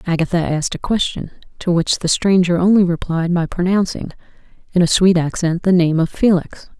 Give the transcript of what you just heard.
Agatha asked a question, to which the stranger only replied by pronouncing, in a sweet accent, the name of Felix.